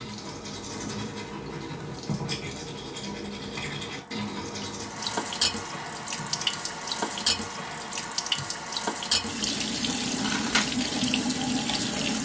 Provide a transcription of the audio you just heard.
(no speech)